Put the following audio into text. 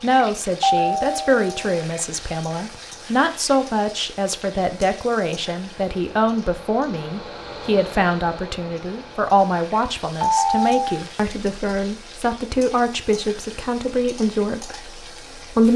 "No," said she, "that's very true, Mrs. Pamela. Not so much as for that declaration that he owned before me he had found opportunity, for all my watchfulness, to make you." After the throne sat the 2 archbishops of Canterbury and York. On the